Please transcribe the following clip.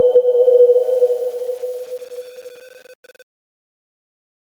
(no speech)